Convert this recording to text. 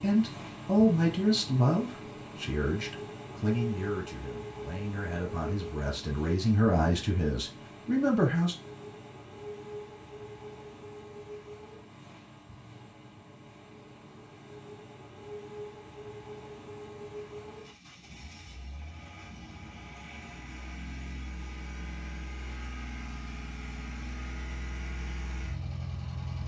And, oh, my dearest love," she urged, clinging nearer to him, laying her head upon his breast and raising her eyes to his, "remember how